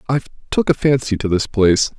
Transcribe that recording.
I've took a fancy to this place.